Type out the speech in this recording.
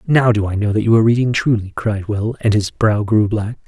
Now do I know that you are reading truly, cried Will, and his brow grew black.